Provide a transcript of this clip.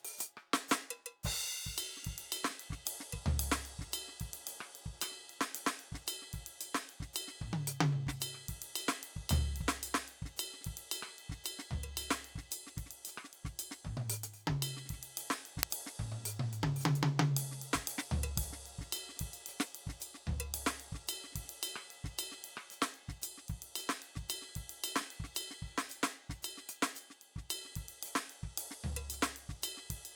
(no speech)